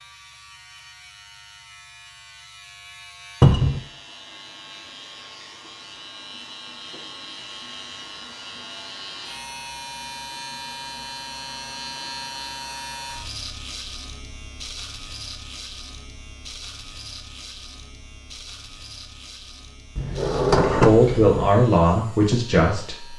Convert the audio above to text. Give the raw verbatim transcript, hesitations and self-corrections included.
Will R law, which is just,